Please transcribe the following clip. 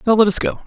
Now let us go.